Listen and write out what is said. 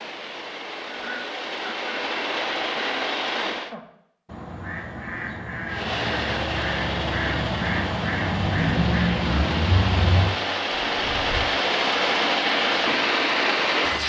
(no speech)